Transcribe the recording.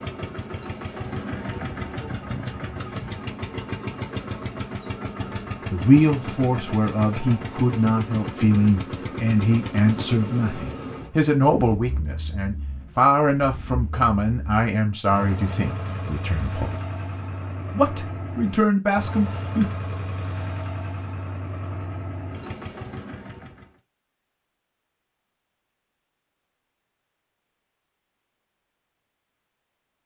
The real force whereof he could not help feeling, and he answered nothing. 'Tis a noble weakness, and far enough from common, I am sorry to think, returned Paul. What? Returned Bascom.